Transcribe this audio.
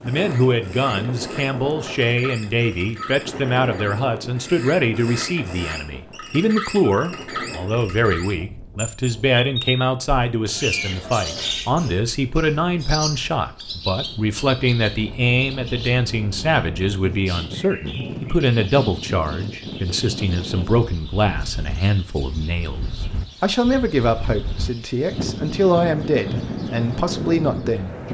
The men who had guns, Campbell, Shea, and Davy, fetched them out of their huts and stood ready to receive the enemy. Even McClure, although very weak, left his bed and came outside to assist in the fight. On this, he put a 9-pound shot, but reflecting that the aim at the dancing savages would be uncertain, he put in a double charge, consisting of some broken glass and a handful of nails. "I shall never give up hope," said T.X., "until I am dead, and possibly not then."